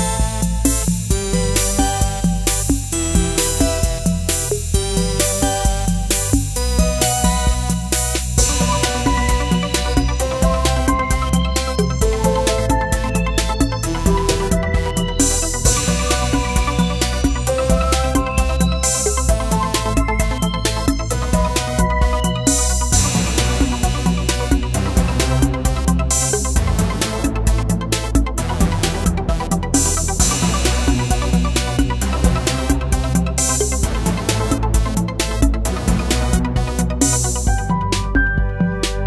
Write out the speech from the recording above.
(no speech)